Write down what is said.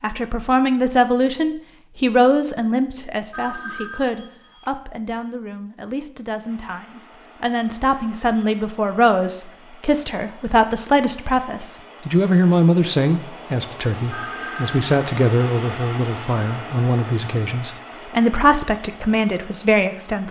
After performing this evolution, he rose and limped as fast as he could up and down the room at least a dozen times, and then stopping suddenly before Rose, kissed her without the slightest preface. "Did you ever hear my mother sing?" asked Turkey, as we sat together over her little fire on one of these occasions. And the prospect it commanded was very extensive.